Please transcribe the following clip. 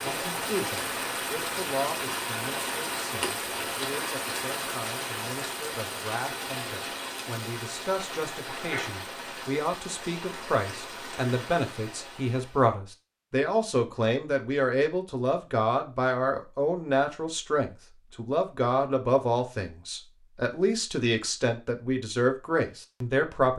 My conclusion, if the law is to minister of sin, it is at the same time to minister of wrath and death. When we discuss justification, we ought to speak of Christ and the benefits he has brought us. They also claim that we are able to love God by our own natural strength, to love God above all things, at least to the extent that we deserve grace. Their proposition